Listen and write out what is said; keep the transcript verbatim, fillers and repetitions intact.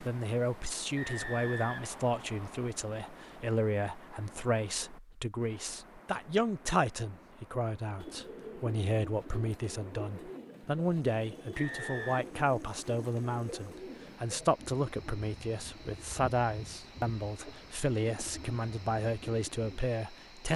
Then the hero pursued his way without misfortune through Italy, Illyria, and Thrace to Greece. "That young Titan!" he cried out, when he heard what Prometheus had done. Then one day, a beautiful white cow passed over the mountain, and stopped to look at Prometheus with sad eyes. Assembled, Phyleus commanded by Hercules to appear,